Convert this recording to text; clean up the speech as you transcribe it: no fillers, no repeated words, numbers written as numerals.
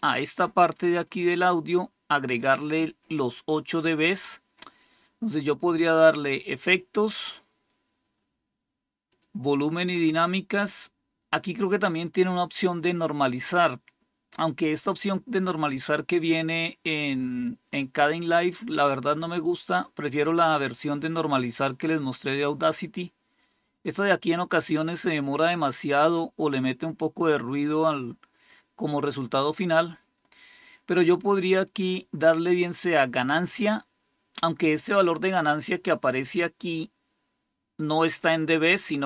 a esta parte de aquí del audio agregarle los 8 dBs. Entonces yo podría darle efectos, volumen y dinámicas. Aquí creo que también tiene una opción de normalizar, aunque esta opción de normalizar que viene en Kdenlive la verdad no me gusta. Prefiero la versión de normalizar que les mostré de Audacity. Esta de aquí en ocasiones se demora demasiado o le mete un poco de ruido como resultado final. Pero yo podría aquí darle bien sea ganancia, aunque este valor de ganancia que aparece aquí no está en dB, sino